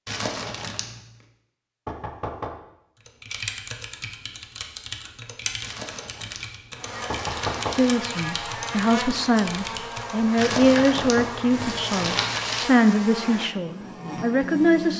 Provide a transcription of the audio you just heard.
He listened. The house was silent, and her ears were acute with salt, sand of the seashore. I recognized the